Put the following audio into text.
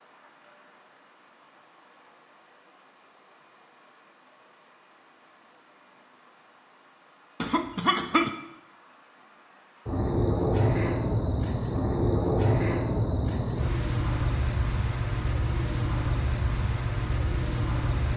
(no speech)